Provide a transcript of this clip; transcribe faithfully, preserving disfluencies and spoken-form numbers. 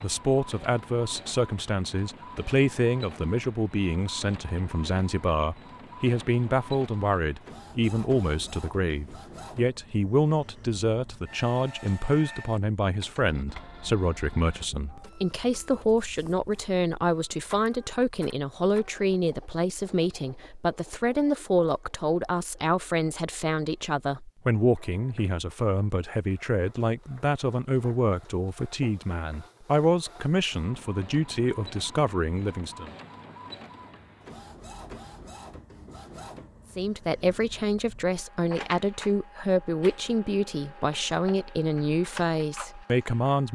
the sport of adverse circumstances, the plaything of the miserable beings sent to him from Zanzibar, he has been baffled and worried, even almost to the grave. Yet he will not desert the charge imposed upon him by his friend, Sir Roderick Murchison. In case the horse should not return, I was to find a token in a hollow tree near the place of meeting, but the thread in the forelock told us our friends had found each other. When walking, he has a firm but heavy tread like that of an overworked or fatigued man. I was commissioned for the duty of discovering Livingstone. It seemed that every change of dress only added to her bewitching beauty by showing it in a new phase. May command